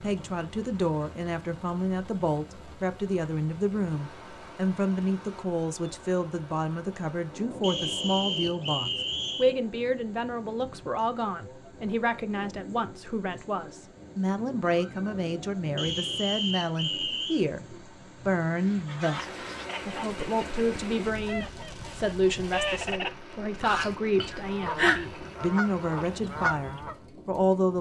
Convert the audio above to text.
Peg trotted to the door, and after fumbling at the bolt, crept to the other end of the room, and from beneath the coals which filled the bottom of the cupboard drew forth a small deal box. Wig and beard and venerable looks were all gone, and he recognized at once who Wrent was. Madeline Bray, come of age or marry, the said Madeline, here, burn the... I hope it won't prove to be Breen, said Lucian restlessly, for he thought how grieved Diana would be. Bending over a wretched fire, for although the